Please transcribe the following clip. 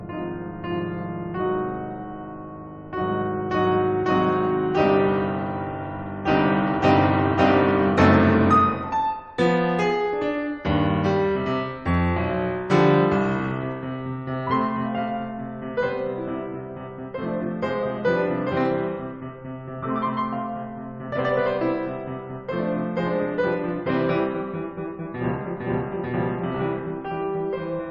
(no speech)